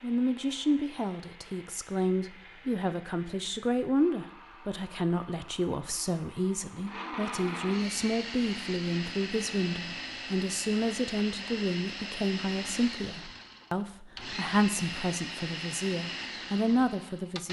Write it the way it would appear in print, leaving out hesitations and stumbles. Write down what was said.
When the magician beheld it, he exclaimed, "You have accomplished a great wonder, but I cannot let you off so easily." That evening a small bee flew in through his window, and as soon as it entered the room it became Hyacinthia. A handsome present for the vizier, and another for the vizier.